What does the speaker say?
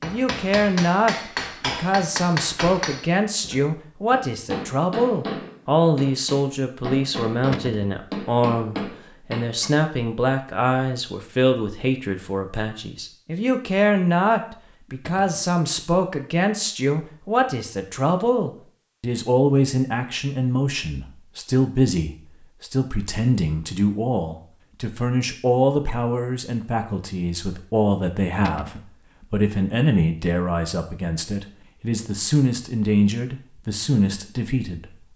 You care not, because some spoke against you. What is the trouble?" All these soldier police were mounted and armed, and their snapping black eyes were filled with hatred for Apaches. "If you care not, because some spoke against you, what is the trouble?" "It is always in action and motion, still busy, still pretending to do all, to furnish all the powers and faculties with all that they have. But if an enemy dare rise up against it, it is the soonest endangered, the soonest defeated."